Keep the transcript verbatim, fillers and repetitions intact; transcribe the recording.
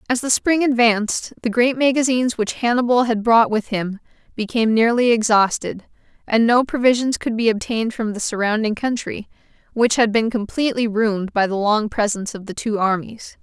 As the spring advanced, the great magazines which Hannibal had brought with him became nearly exhausted, and no provisions could be obtained from the surrounding country, which had been completely ruined by the long presence of the two armies.